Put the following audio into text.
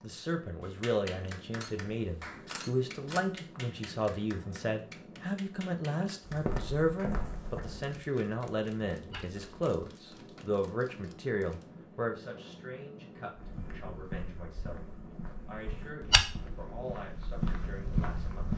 The serpent was really an enchanted maiden, who was delighted when she saw the youth, and said, "Have you come at last, my preserver?" But the sentry would not let him in, because his clothes, though of rich material, were of such strange cut. "I shall revenge myself, I assure you, for all I have suffered during the last month,"